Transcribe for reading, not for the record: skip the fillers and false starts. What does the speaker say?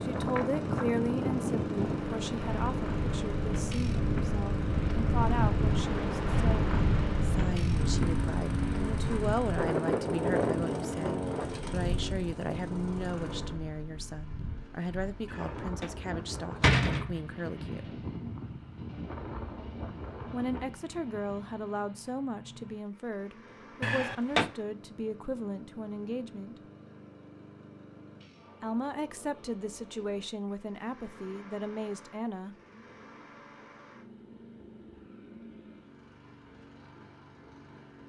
She told it clearly and simply, for she had often pictured this scene for herself and thought out what she was to say. Sighing, she replied, "I know too well what I am like to be hurt by what you say, but I assure you that I have no wish to marry your son. I had rather be called Princess Cabbage Stalk than Queen Curlicue." When an Exeter girl had allowed so much to be inferred, it was understood to be equivalent to an engagement. Alma accepted the situation with an apathy that amazed Anna.